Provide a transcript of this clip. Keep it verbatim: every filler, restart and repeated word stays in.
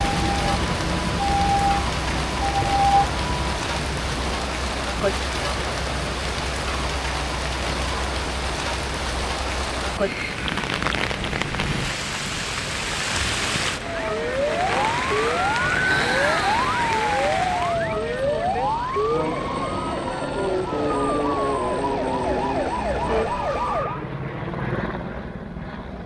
(no speech)